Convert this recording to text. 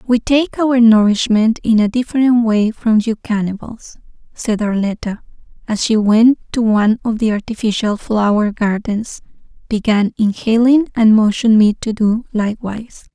"We take our nourishment in a different way from you cannibals," said Arletta, as she went to one of the artificial flower gardens, began inhaling, and motioned me to do likewise.